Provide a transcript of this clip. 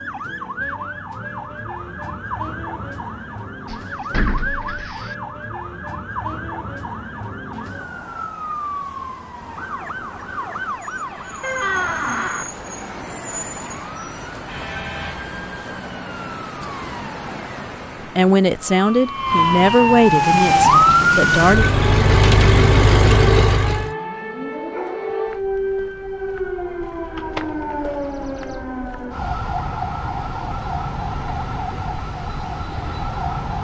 And when it sounded, he never waited an instant, but darted.